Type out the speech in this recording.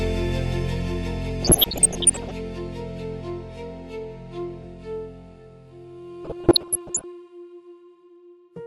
(no speech)